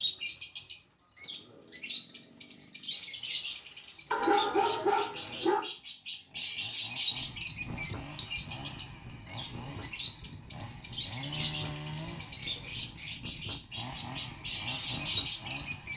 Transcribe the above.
(no speech)